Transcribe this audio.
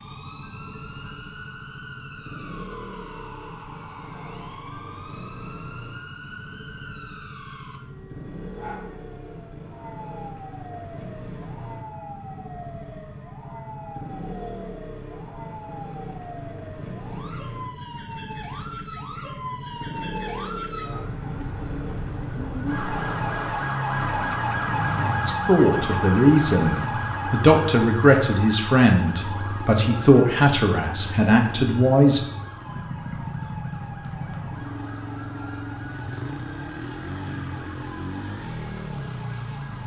Thought of the reason. The doctor regretted his friend, but he thought Hatteras had acted wisely.